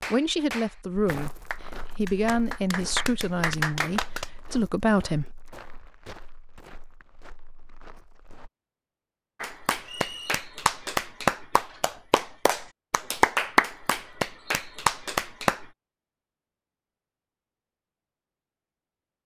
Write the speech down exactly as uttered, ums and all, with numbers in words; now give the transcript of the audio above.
When she had left the room, he began in his scrutinising way to look about him.